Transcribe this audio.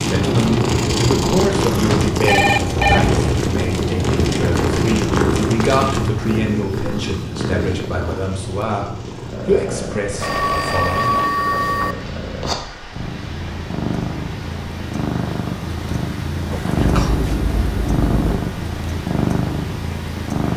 Gentlemen, the course of your debate is the practice of maintaining with regard to the triennial pension established by Madame Souard, you express the following.